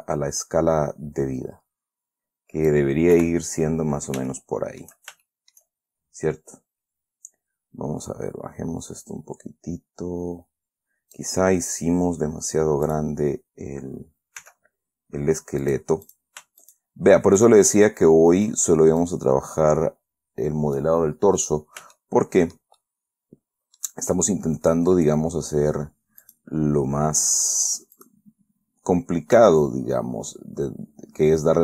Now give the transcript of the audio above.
a la escala de vida, que debería ir siendo más o menos por ahí, ¿cierto? Vamos a ver, bajemos esto un poquitito. Quizá hicimos demasiado grande el esqueleto. Vea, por eso le decía que hoy solo íbamos a trabajar el modelado del torso, porque estamos intentando, digamos, hacer lo más complicado, digamos, que es darle